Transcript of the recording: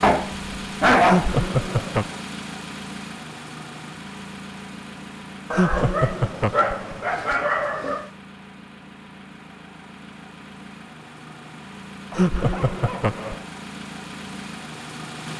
(no speech)